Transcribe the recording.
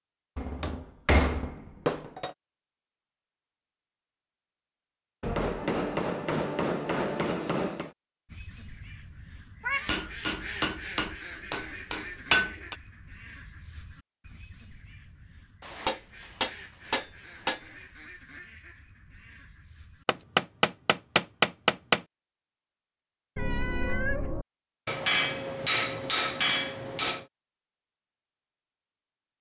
(no speech)